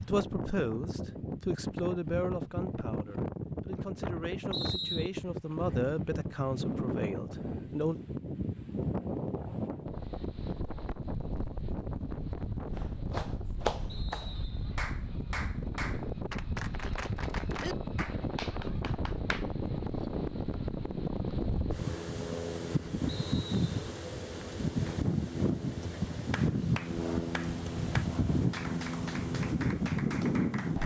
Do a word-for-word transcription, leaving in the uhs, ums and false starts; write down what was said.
It was proposed to explode a barrel of gunpowder, but in consideration of the situation of the mother, better counsel prevailed, and only